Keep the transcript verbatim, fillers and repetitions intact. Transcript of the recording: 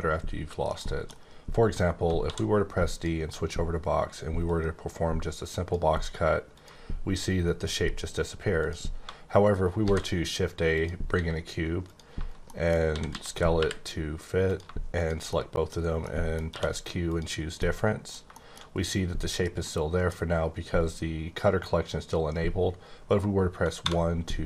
after you've lost it. For example, if we were to press D and switch over to box and we were to perform just a simple box cut, we see that the shape just disappears. However, if we were to Shift A, bring in a cube, and scale it to fit, and select both of them and press Q and choose difference, we see that the shape is still there for now because the cutter collection is still enabled. But if we were to press one, two,